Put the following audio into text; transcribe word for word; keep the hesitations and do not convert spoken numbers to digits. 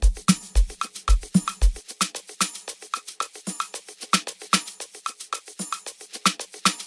(no speech)